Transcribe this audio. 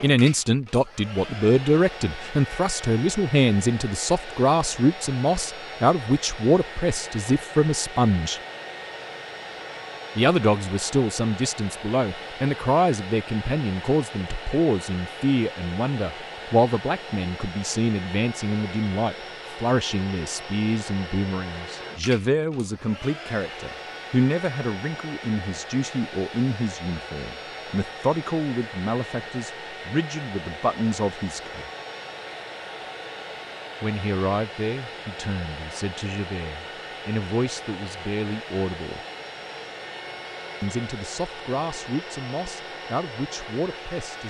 In an instant, Dot did what the bird directed, and thrust her little hands into the soft grass, roots and moss, out of which water pressed as if from a sponge. The other dogs were still some distance below, and the cries of their companion caused them to pause in fear and wonder, while the black men could be seen advancing in the dim light, flourishing their spears and boomerangs. Javert was a complete character, who never had a wrinkle in his duty or in his uniform, methodical with malefactors, rigid with the buttons of his coat. When he arrived there, he turned and said to Javert, in a voice that was barely audible, "Into the soft grass, roots and moss, out of which water pressed